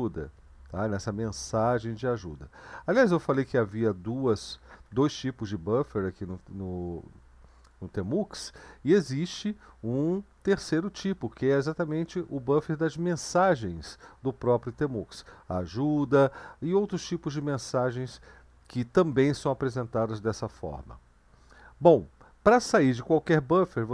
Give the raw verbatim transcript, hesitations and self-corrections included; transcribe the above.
ajuda, tá? Nessa mensagem de ajuda. Aliás, eu falei que havia duas, dois tipos de buffer aqui no, no, no Tmux, e existe um terceiro tipo, que é exatamente o buffer das mensagens do próprio Tmux. Ajuda e outros tipos de mensagens que também são apresentadas dessa forma. Bom, para sair de qualquer buffer,